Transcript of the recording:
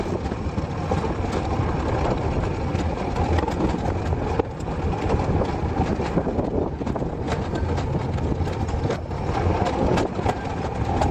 (no speech)